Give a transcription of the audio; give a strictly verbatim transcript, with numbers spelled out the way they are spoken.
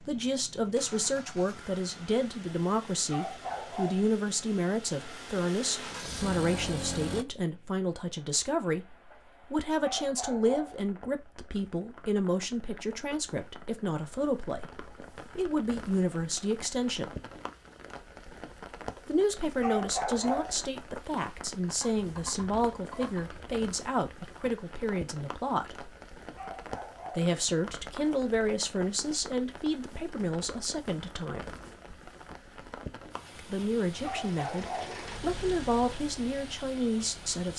the gist of this research work that is dead to the democracy through the university merits of thoroughness, moderation of statement, and final touch of discovery, would have a chance to live and grip the people in a motion picture transcript, if not a photoplay. It would be university extension. The newspaper notice does not state the facts in saying the symbolical figure fades out at critical periods in the plot. They have served to kindle various furnaces and feed the paper mills a second time. The near Egyptian method let him evolve his near Chinese set of